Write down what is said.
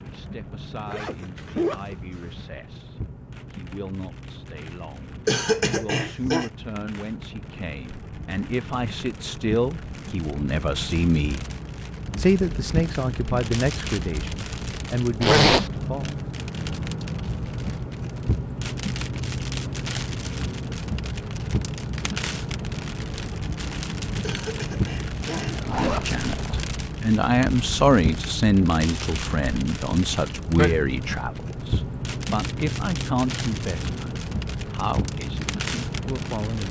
step aside into the ivy recess. He will not stay long. He will soon return whence he came, and if I sit still, he will never see me. Say that the snakes occupied the next gradation, and would be the first to fall. Janet, and I am sorry to send my little friend on such weary travels. But if I can't do better, how is it that you will follow him?